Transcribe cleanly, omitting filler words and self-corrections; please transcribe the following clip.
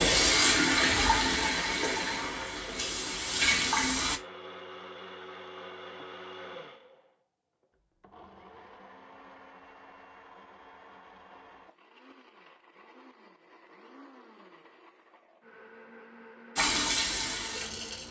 (no speech)